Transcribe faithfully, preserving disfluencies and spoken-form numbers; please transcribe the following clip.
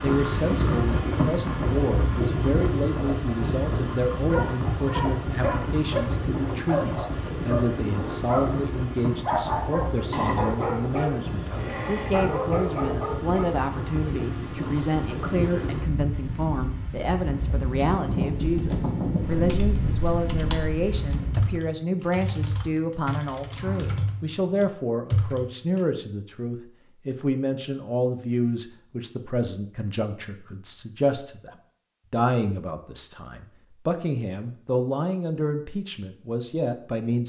They were sensible that the present war was very lately the result of their own importunate applications in the treaties, and that they had solemnly engaged to support their sovereign in the management of it. This gave the clergymen a splendid opportunity to present in clear and convincing form the evidence for the reality of Jesus. Religions, as well as their variations, appear as new branches do upon an old tree. We shall therefore approach nearer to the truth if we mention all the views which the present conjuncture could suggest to them. Dying about this time, Buckingham, though lying under impeachment, was yet, by means